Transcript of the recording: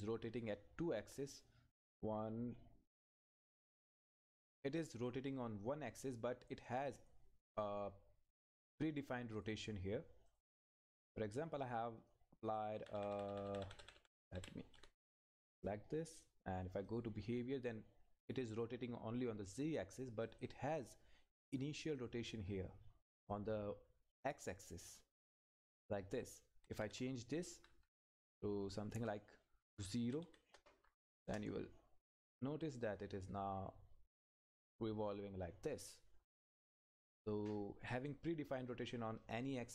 rotating at 2 axes. It is rotating on 1 axis, but it has a predefined rotation here. For example, I have applied let me like this, and if I go to behavior, then it is rotating only on the Z axis, but it has initial rotation here on the X axis like this. If I change this to something like 0, then you will notice that it is now revolving like this. So having predefined rotation on any axis